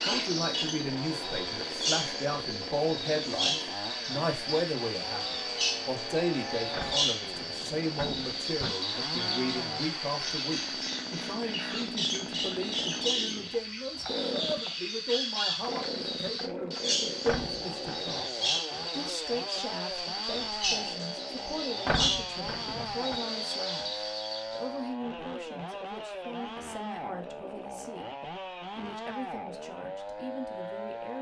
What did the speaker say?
How would you like to read a newspaper that flashed out in bold headlines, nice weather we are having, or daily gave columns to the same old material you've been reading week after week, which I entreated you to believe again and again most fervently with all my heart was capable of every Mr. Carr. These straight shafts of fake expressions supported a architecture with horizontal slabs, overhanging portions of which formed a semi-arch over the sea, in which everything was charged, even to the very air